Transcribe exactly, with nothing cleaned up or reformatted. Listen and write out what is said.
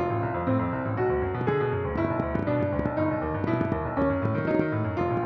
(no speech)